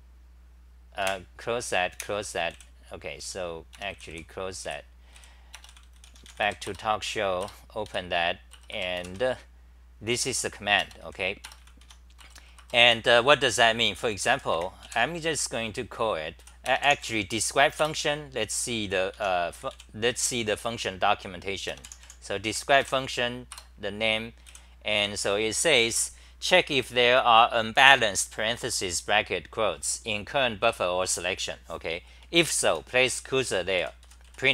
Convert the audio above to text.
close that. Okay, so actually close that. Back to talk show, open that, and this is the command. Okay, and what does that mean? For example, I'm just going to call it actually describe function. Let's see the function documentation. So describe function, the name, and so it says check if there are unbalanced parentheses bracket quotes in current buffer or selection. Okay, if so, place cursor there.